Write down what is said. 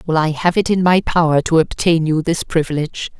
will I have it in my power to obtain you this privilege.